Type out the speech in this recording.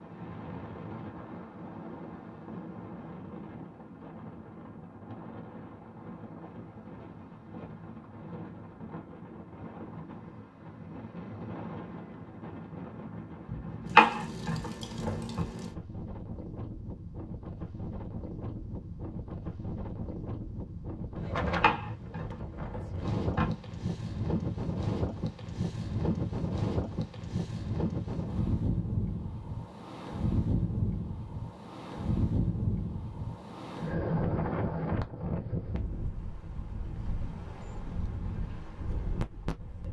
(no speech)